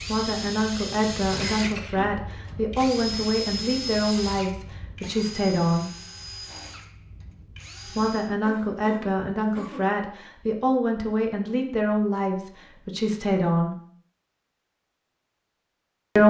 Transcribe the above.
Mother and Uncle Edgar and Uncle Fred, they all went away and lived their own lives, but she stayed on. Mother and Uncle Edgar and Uncle Fred, they all went away and lived their own lives, but she stayed on.